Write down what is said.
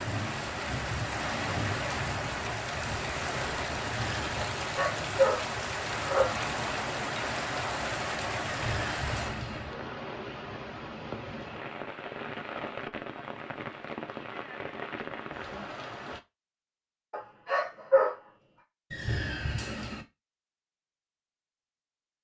(no speech)